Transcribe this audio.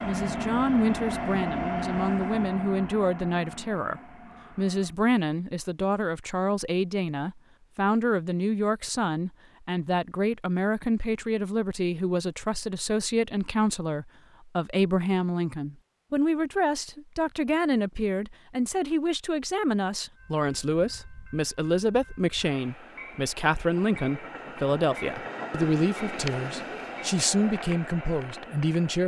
Mrs. John Winters Brannan was among the women who endured the Night of Terror. Mrs. Brannan is the daughter of Charles A. Dana, founder of the New York Sun, and that great American patriot of liberty who was a trusted associate and counselor of Abraham Lincoln. When we were dressed, Dr. Gannon appeared and said he wished to examine us. Lawrence Lewis, Miss Elizabeth McShane, Miss Catherine Lincoln, Philadelphia. With the relief of tears, she soon became composed and even cheerful.